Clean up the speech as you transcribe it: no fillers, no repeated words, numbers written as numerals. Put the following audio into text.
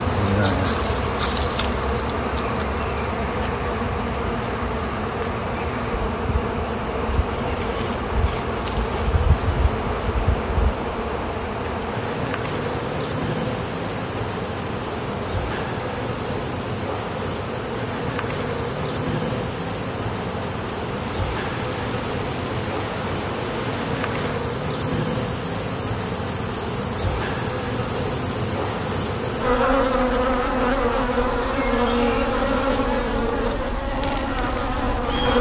(no speech)